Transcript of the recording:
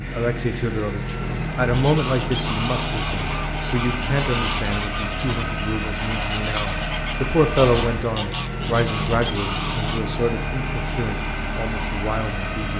Alexei Fyodorovich, at a moment like this you must listen, for you can't understand what these 200 rubles mean to me now. The poor fellow went on, rising gradually into a sort of incoherent, almost wild enthusiasm.